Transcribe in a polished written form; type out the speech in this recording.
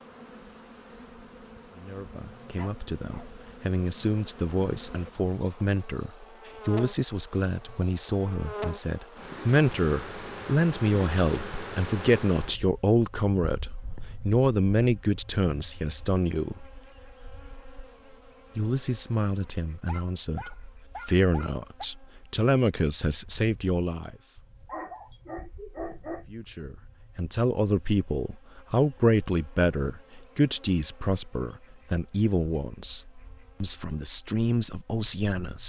Minerva came up to them, having assumed the voice and form of Mentor. Ulysses was glad when he saw her and said, "Mentor, lend me your help, and forget not your old comrade, nor the many good turns he has done you." Ulysses smiled at him and answered, "Fear not, Telemachus has saved your life. Future, and tell other people how greatly better good deeds prosper than evil ones. From the streams of Oceanus